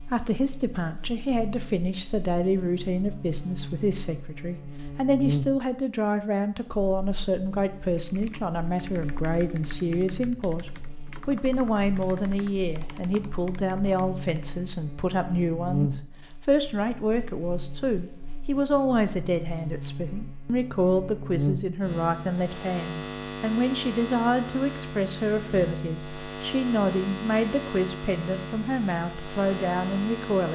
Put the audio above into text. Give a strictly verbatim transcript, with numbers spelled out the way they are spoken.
After his departure he had to finish the daily routine of business with his secretary, and then he still had to drive round to call on a certain great personage on a matter of grave and serious import. We'd been away more than a year, and he'd pulled down the old fences and put up new ones. First-rate work it was, too. He was always a dead hand at spitting, and recoiled the quizzes in her right and left hand, and when she desired to express her affirmative, she, nodding, made the quiz pendant from her mouth flow down in recoiling